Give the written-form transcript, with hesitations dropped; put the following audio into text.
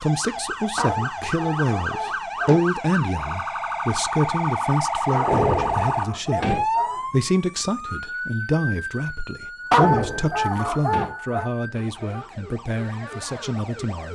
Some 6 or 7 killer whales, old and young, were skirting the fast flow edge ahead of the ship. They seemed excited and dived rapidly, almost touching the floe. After a hard day's work and preparing for such another tomorrow,